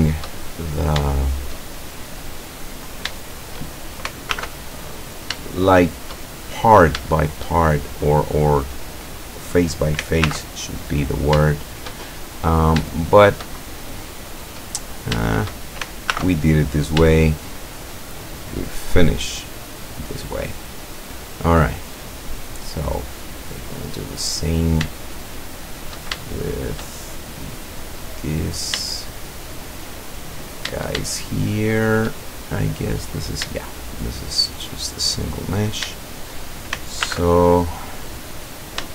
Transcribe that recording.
the like part by part or face by face should be the word, but we did it this way. We finish this way. Alright, so we're going to do the same with these guys here. I guess this is, yeah, this is just a single mesh. So